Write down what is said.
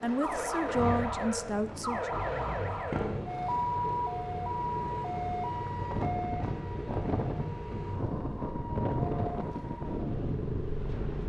and with Sir George and stout Sir John.